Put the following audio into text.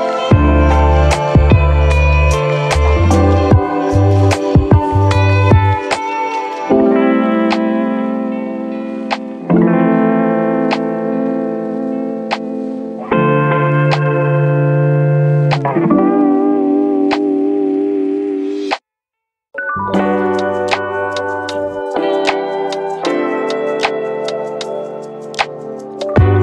(no speech)